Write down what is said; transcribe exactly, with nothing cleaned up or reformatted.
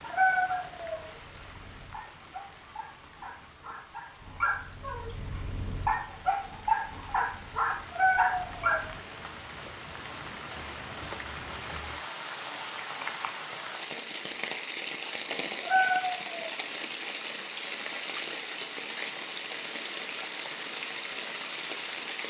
(no speech)